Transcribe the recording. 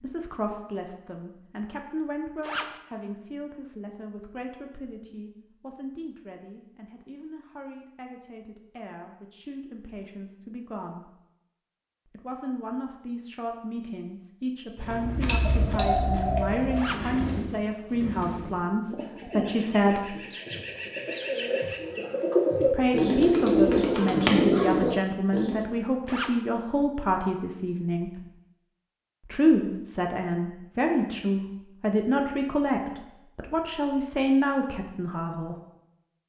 Mrs Croft left them, and Captain Wentworth, having sealed his letter with great rapidity, was indeed ready, and had even a hurried, agitated air which shewed impatience to be gone. It was in one of these short meetings, each apparently occupied in admiring a tiny display of greenhouse plants, that she said, "Pray be so good as to mention to the other gentlemen that we hope to see your whole party this evening." "True," said Anne, "very true. I did not recollect. But what shall we say now, Captain Harville?"